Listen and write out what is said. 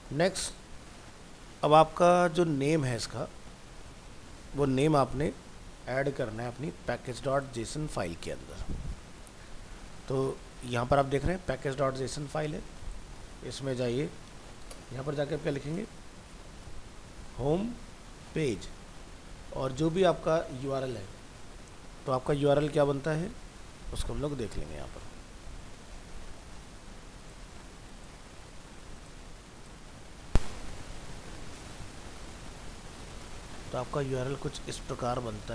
Next, अब आपका जो नेम है इसका, वो नेम आपने ऐड करना है अपनी package.json फाइल के अंदर। तो यहाँ पर आप देख रहे हैं package.json फाइल है, इसमें जाइए, यहाँ पर जाकर क्या लिखेंगे, होम पेज, और जो भी आपका URL है, तो आपका URL क्या बनता है उसको हम लोग देख लेंगे। यहाँ पर तो आपका URL कुछ इस प्रकार बनता है।